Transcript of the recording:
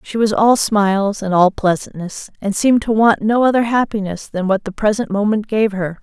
She was all smiles and all pleasantness, and seemed to want no other happiness than what the present moment gave her.